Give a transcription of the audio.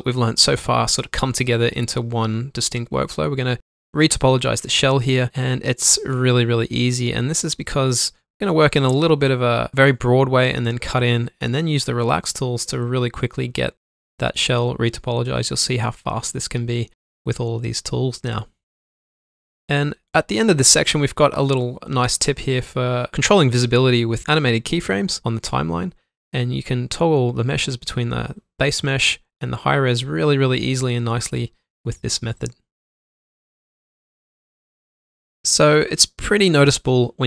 we've learned so far sort of come together into one distinct workflow. We're going to retopologize the shell here, and it's really, really easy. And this is because we're going to work in a little bit of a very broad way and then cut in and then use the relax tools to really quickly get that shell retopologized. You'll see how fast this can be with all of these tools now. And at the end of this section, we've got a little nice tip here for controlling visibility with animated keyframes on the timeline. And you can toggle the meshes between the base mesh and the high res really, really easily and nicely with this method. So it's pretty noticeable when